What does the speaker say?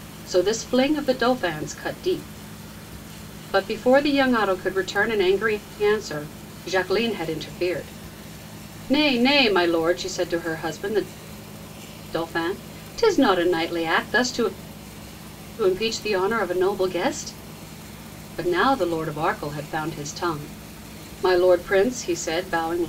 so this fling of the Dauphin's cut deep. But before the young Otto could return an angry answer, Jacqueline had interfered. "Nay, nay, my lord," she said to her husband, the Dauphin, "'tis not a knightly act thus to impeach the honor of a noble guest." But now the Lord of Arkell had found his tongue. "My lord prince," he said, bowing